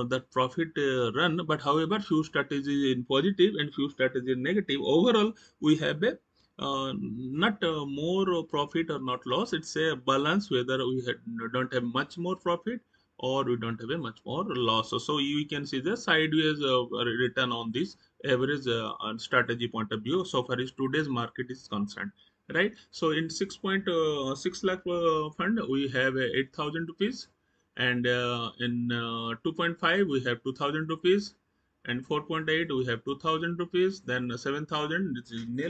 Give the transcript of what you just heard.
that profit run, but however few strategies in positive and few strategies in negative. Overall we have a not more profit or not loss. It's a balance, whether we don't have much more profit or we don't have a much more loss. So you can see the sideways return on this average strategy point of view so far as today's market is concerned, right? So in 6.6 lakh fund we have 8,000 rupees, and in 2.5 we have 2,000 rupees, and 4.8 we have 2,000 rupees, then 7,000, this is nil.